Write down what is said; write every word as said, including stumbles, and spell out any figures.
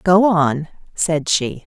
"Go on," said she.